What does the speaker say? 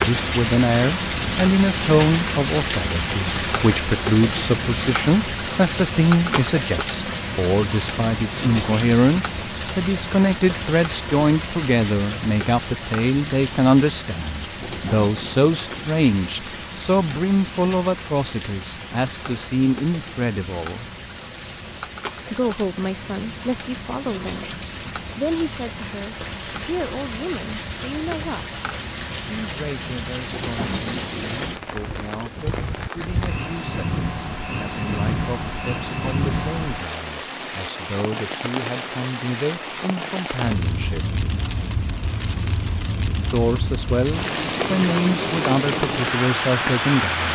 with an air and in a tone of authority, which precludes supposition that the thing is a jest, or, despite its incoherence, the disconnected threads joined together make up a tale they can understand, though so strange, so brimful of atrocities, as to seem incredible. "Go home, my son, lest you follow them." Then he said to her, "Dear old woman, do you know what?" "You raise a very strong suggestion," thought the author, within a few seconds, tapping Ryecroft's steps upon the same ground, as though the two had come thither in companionship. Doors as well, when names with other particulars are taken down,